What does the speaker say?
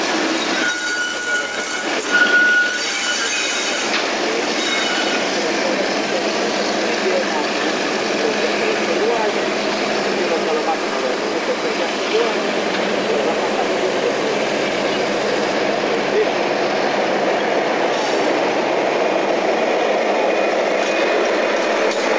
(no speech)